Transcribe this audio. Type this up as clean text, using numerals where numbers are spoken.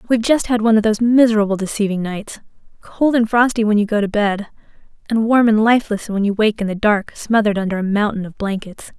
We've just had one of those miserable deceiving nights. Cold and frosty when you go to bed, and warm and lifeless when you wake in the dark, smothered under a mountain of blankets.